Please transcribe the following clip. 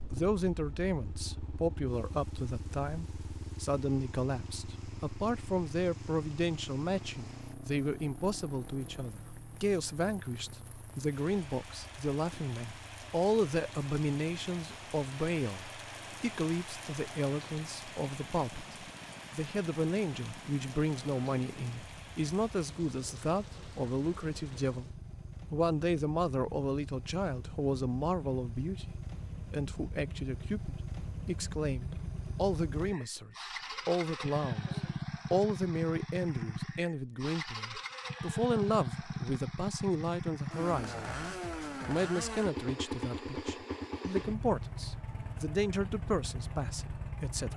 Those entertainments, popular up to that time, suddenly collapsed. Apart from their providential matching, they were impossible to each other. Chaos vanquished, the Green Box, the Laughing Man, all the abominations of Baal eclipsed the eloquence of the pulpit. The head of an angel, which brings no money in, is not as good as that of a lucrative devil. One day the mother of a little child, who was a marvel of beauty, and who acted a Cupid, exclaimed, "All the grimacery, all the clowns, all the merry Andrews envied Gwynplaine to fall in love with a passing light on the horizon. Madness cannot reach to that pitch. The importance, the danger to persons passing, etc."